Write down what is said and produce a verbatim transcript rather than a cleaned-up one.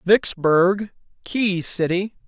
Vicksburg, Key City.